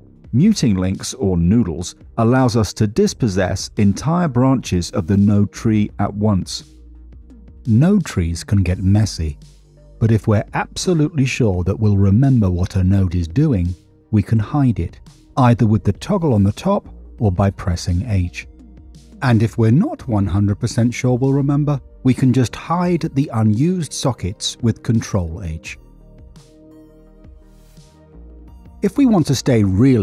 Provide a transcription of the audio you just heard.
Muting links, or noodles, allows us to dispossess entire branches of the node tree at once. Node trees can get messy, but if we're absolutely sure that we'll remember what a node is doing, we can hide it, either with the toggle on the top or by pressing H. And if we're not 100% sure we'll remember, we can just hide the unused sockets with Ctrl H. If we want to stay really